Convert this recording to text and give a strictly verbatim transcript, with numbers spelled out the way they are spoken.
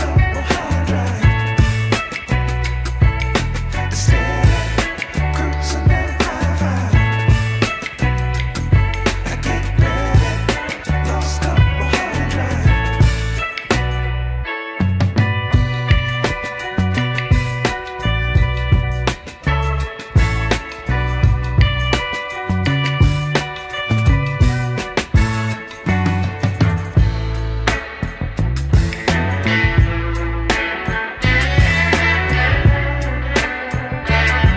(no speech)